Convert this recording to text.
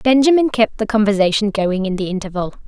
Benjamin kept the conversation going in the interval.